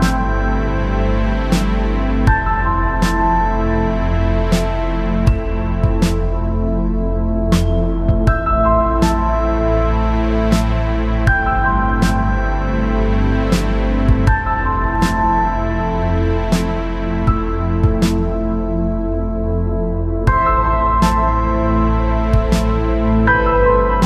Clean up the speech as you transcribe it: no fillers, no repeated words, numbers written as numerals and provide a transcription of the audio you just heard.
(no speech)